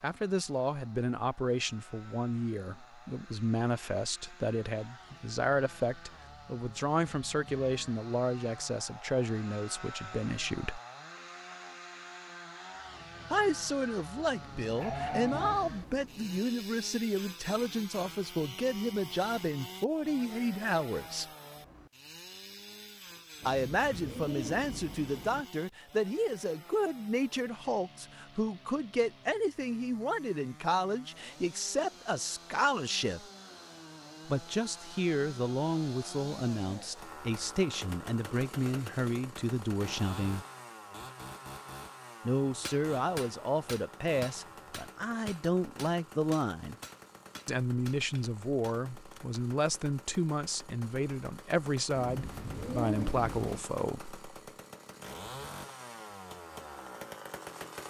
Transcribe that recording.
After this law had been in operation for 1 year, it was manifest that it had the desired effect of withdrawing from circulation the large excess of Treasury notes which had been issued. I sort of like Bill, and I'll bet the University of Intelligence Office will get him a job in 48 hours. I imagine from his answer to the doctor that he is a good-natured hulks who could get anything he wanted in college except a scholarship. But just here the long whistle announced a station, and the brakeman hurried to the door shouting, "No, sir, I was offered a pass, but I don't like the line." And the munitions of war was in less than 2 months invaded on every side by an implacable foe.